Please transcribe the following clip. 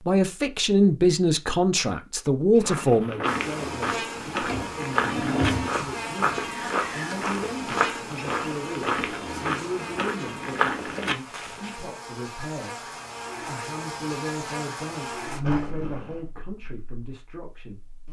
By a fiction in business contract, the waterfall may and save the whole country from destruction.